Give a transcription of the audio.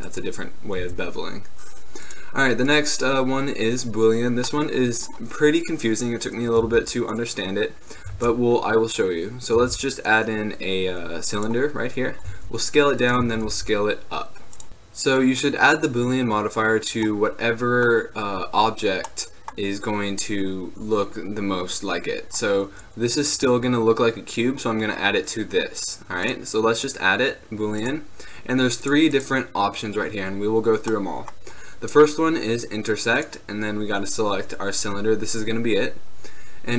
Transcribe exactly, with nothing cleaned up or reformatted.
That's a different way of beveling. Alright, the next uh, one is Boolean. This one is pretty confusing. It took me a little bit to understand it, but we'll, I will show you. So let's just add in a uh, cylinder right here. We'll scale it down, then we'll scale it up. So you should add the Boolean modifier to whatever uh, object is going to look the most like it. So this is still going to look like a cube, so I'm going to add it to this. Alright, so let's just add it, Boolean. And there's three different options right here, and we will go through them all. The first one is intersect, and then we got to select our cylinder. This is going to be it.